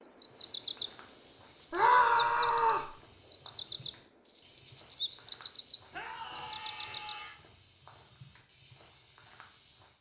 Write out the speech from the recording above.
(no speech)